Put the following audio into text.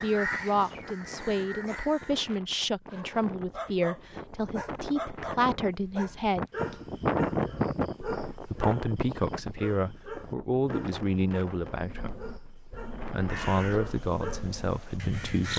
The earth rocked and swayed, and the poor fisherman shook and trembled with fear, till his teeth clattered in his head. The pomp and peacocks of Hera were all that was really noble about her, and the father of the gods himself had been too